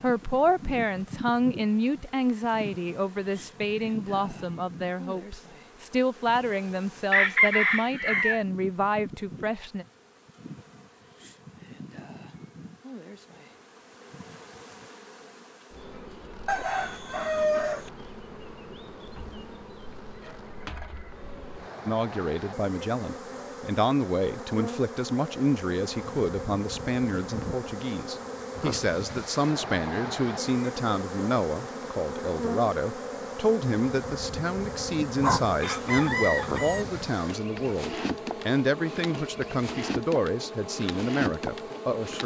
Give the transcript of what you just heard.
Her poor parents hung in mute anxiety over this fading blossom of their hopes, still flattering themselves that it might again revive to freshness. And, there's my... Inaugurated by Magellan, and on the way to inflict as much injury as he could upon the Spaniards and Portuguese. He says that some Spaniards who had seen the town of Manoa, called El Dorado, told him that this town exceeds in size and wealth all the towns in the world, and everything which the conquistadores had seen in America.